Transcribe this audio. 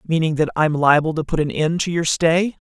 meaning that I'm liable to put an end to your stay?